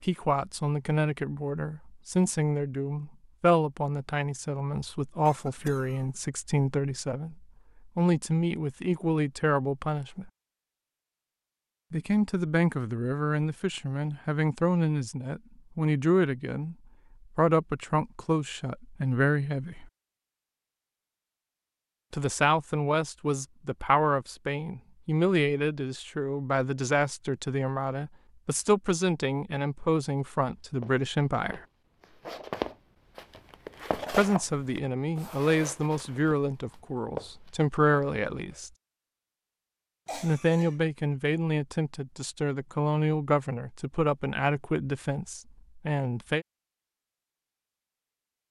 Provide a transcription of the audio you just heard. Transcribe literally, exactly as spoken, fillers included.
Pequots on the Connecticut border, sensing their doom, fell upon the tiny settlements with awful fury in sixteen thirty-seven, only to meet with equally terrible punishment. They came to the bank of the river, and the fisherman, having thrown in his net, when he drew it again, brought up a trunk close shut and very heavy. To the south and west was the power of Spain, humiliated, it is true, by the disaster to the Armada, but still presenting an imposing front to the British Empire. The presence of the enemy allays the most virulent of quarrels, temporarily at least. Nathaniel Bacon vainly attempted to stir the colonial governor to put up an adequate defense, and failed.